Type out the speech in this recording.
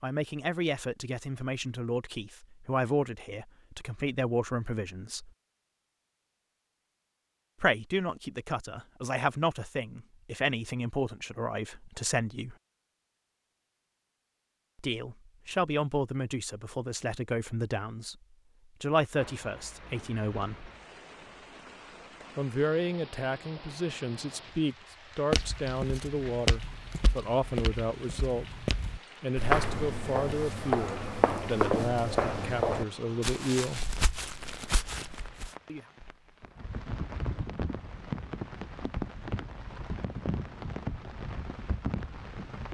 I am making every effort to get information to Lord Keith, who I have ordered here, to complete their water and provisions. Pray do not keep the cutter, as I have not a thing, if anything important should arrive, to send you. Deal. Shall be on board the Medusa before this letter go from the Downs. July 31st, 1801. From varying attacking positions, its beak darts down into the water, but often without result, and it has to go farther afield. Then at last it captures a little eel.